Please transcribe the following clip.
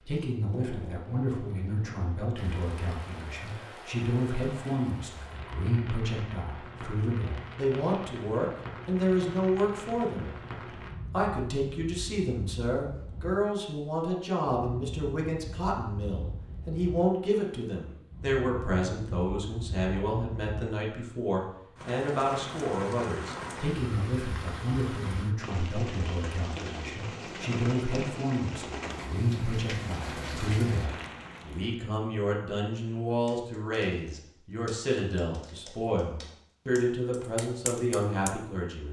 Taking the lift of that wonderfully nurturing belt into her calculation, she dove headforemost like a green projectile through the door. They want to work, and there is no work for them. I could take you to see them, sir. Girls who want a job in Mr. Wiggins' cotton mill, and he won't give it to them. There were present those whom Samuel had met the night before, and about a score of others. Taking the lift of that wonderfully nurturing belt into her calculation, she dove headforemost like a green projectile through the door. We come your dungeon walls to raze, your citadel to spoil. Entered into the presence of the unhappy clergyman.